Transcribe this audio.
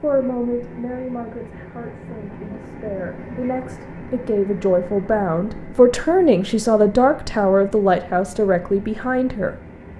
For a moment, Mary Margaret's heart sank in despair. The next, it gave a joyful bound, for turning she saw the dark tower of the lighthouse directly behind her.